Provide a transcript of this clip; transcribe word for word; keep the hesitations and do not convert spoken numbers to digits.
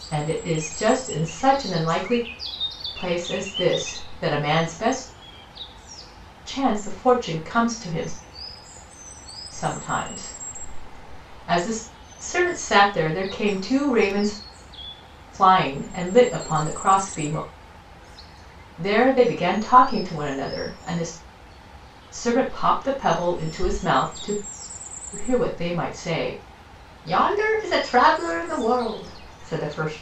And it is just in such an unlikely place as this that a man's best chance of fortune comes to him sometimes. As the servant sat there, there came two ravens flying and lit upon the crossbeam. There they began talking to one another, and the servant popped the pebble into his mouth to hear what they might say. "Yonder is a traveler in the world," said the first